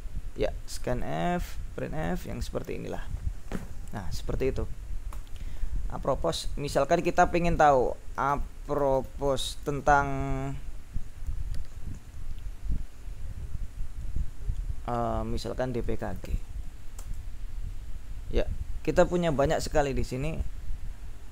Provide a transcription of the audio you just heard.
Ya, scanf, printf yang seperti inilah. Nah, seperti itu. Apropos, misalkan kita pengen tahu apropos tentang misalkan DPKG. Ya, kita punya banyak sekali di sini